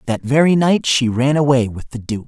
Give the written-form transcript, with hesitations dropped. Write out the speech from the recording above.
That very night she ran away with the Duke.